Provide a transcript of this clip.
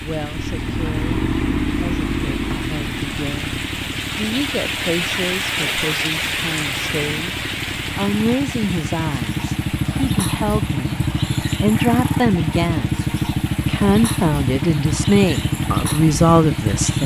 "Well," said Carrie, hesitating and begin, "do you get places where persons come and stay?" On raising his eyes, he beheld me, and dropped them again, confounded and dismayed at the result of this thing.